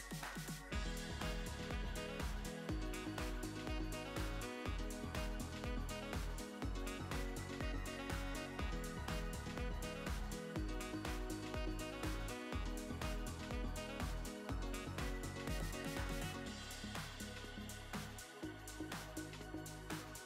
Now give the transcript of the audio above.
(no speech)